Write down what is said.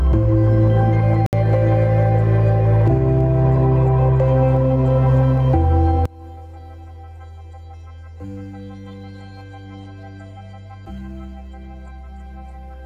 (no speech)